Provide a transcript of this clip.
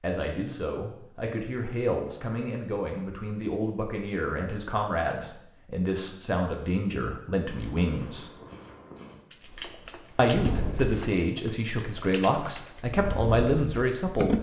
As I did so, I could hear hails coming and going between the old buccaneer and his comrades, and this sound of danger lent me wings. "My youth," said the sage, as he shook his grey locks, "I kept all my limbs very supple.